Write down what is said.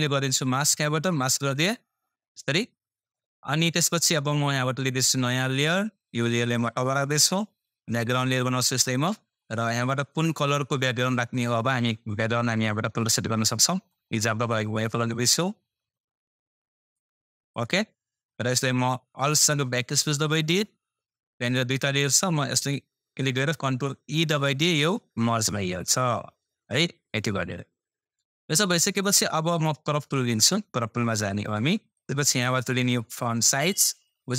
गरिदिन्छु मास्क यहाँबाट मास्क गरिदिए यसरी अनि त्यसपछि अब म यहाँबाट लिदैछु नयाँ लेयर यो लेयरले म कभर गर्दैछु ब्याकग्राउन्ड लेयर बनाउँछु यसलाई म र यहाँबाट कुन कलरको ब्याकग्राउन्ड राख्ने हो अब हामी ब्याकग्राउन्ड हामी यहाँबाट कलर सेट गर्न सक्छौं हिजाबमा भएको वाइफ कलर दिदैछु ओके र यसलाई म अलसँग ब्याक स्पेस दबाइदिए त्यहाँनिर दुईटा लेयर छ म यसलाई क्लिक गरेर कन्ट्रोल ई दबाइदिए यो मर्ज भइहाल्छ है यति गरेर यसो भइसकेपछि अब म क्रप टुल लिन्छु क्रप टुलमा जाने हो हामी त्यसपछि यहाँबाट लिने यो फन्ट साइज